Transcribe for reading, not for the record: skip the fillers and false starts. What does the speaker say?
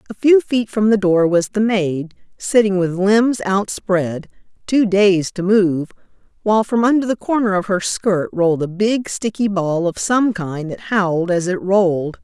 A few feet from the door was the maid, sitting with limbs outspread, too dazed to move, while from under the corner of her skirt rolled a big sticky ball of some kind that howled as it rolled.